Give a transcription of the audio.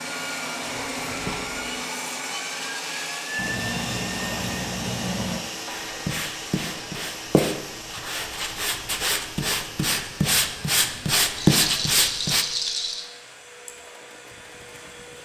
(no speech)